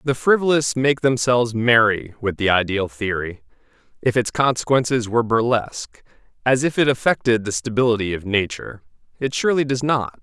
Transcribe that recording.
The frivolous make themselves merry with the ideal theory, if its consequences were burlesque, as if it affected the stability of nature. It surely does not.